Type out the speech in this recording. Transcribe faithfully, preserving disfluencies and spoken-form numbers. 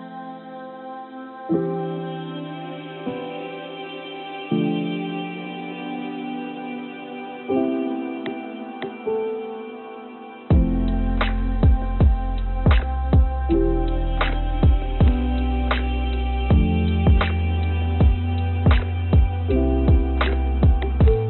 (no speech)